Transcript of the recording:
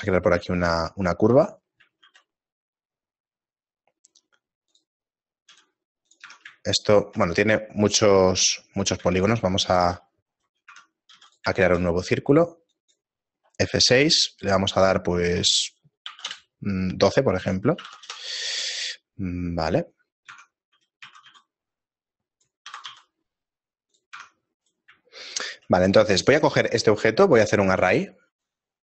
a crear por aquí una curva. Esto, bueno, tiene muchos polígonos. Vamos a crear un nuevo círculo. F6, le vamos a dar pues 12, por ejemplo. Vale. Vale, entonces voy a coger este objeto, voy a hacer un array.